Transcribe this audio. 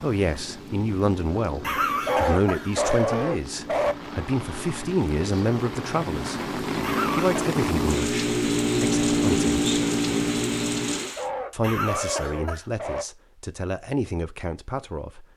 Oh yes, he knew London well. I'd known it these 20 years. I'd been for 15 years a member of the Travellers. He liked everything English, except hunting. Find it necessary in his letters to tell her anything of Count Pateroff